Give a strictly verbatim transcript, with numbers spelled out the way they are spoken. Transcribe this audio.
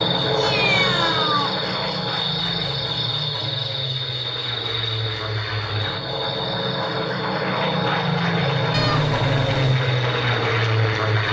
(no speech)